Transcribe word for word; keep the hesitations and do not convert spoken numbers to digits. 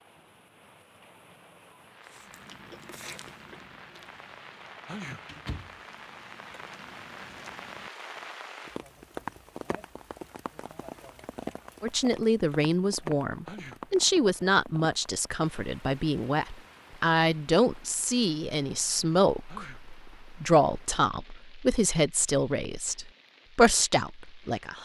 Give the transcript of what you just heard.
Fortunately, the rain was warm, and she was not much discomforted by being wet. "I don't see any smoke," drawled Tom, with his head still raised. "Burst out like a